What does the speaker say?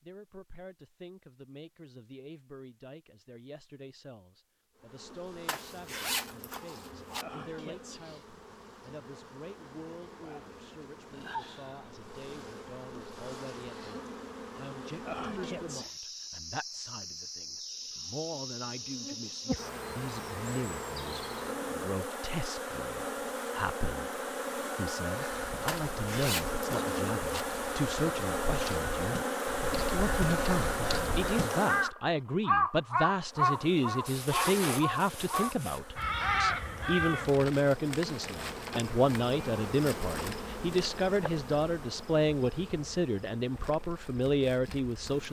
They were prepared to think of the makers of the Avebury Dyke as their yesterday selves, of the Stone Age savages and the Fays, in their late childhood, and of this great world old which Sir Richmond foresaw as a day when dawn was already at hand. I object to Miss Vermont and that side of the thing more than I do to Miss These miracles grotesquely happen, he said. I'd like to know if it's not jabbing. Too searching a question, dear. What we have done. It is vast, I agree, but vast as it is the thing we have to think about. Even for an American businessman. And one night at a dinner party, he discovered his daughter displaying what he considered an improper familiarity with social